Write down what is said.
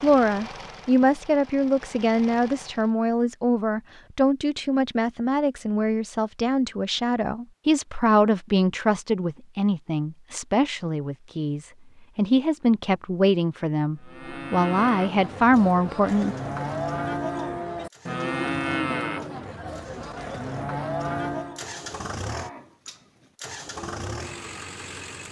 Laura, you must get up your looks again now this turmoil is over. Don't do too much mathematics and wear yourself down to a shadow. He's proud of being trusted with anything, especially with keys, and he has been kept waiting for them, while I had far more important...